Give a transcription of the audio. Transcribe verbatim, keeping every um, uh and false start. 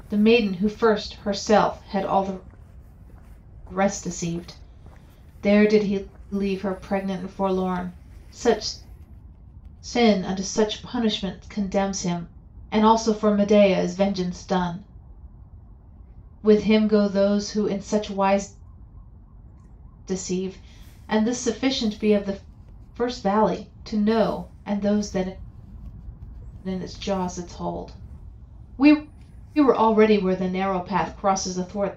the maiden who first herself had all the rest deceived. There did he leave her pregnant and forlorn. Such sin unto such punishment condemns him, and also for Medea is vengeance done. With him go those who in such wise deceive, and this sufficient be of the first valley to know, and those that in its jaws its hold. We, we were already where the narrow path crosses athwart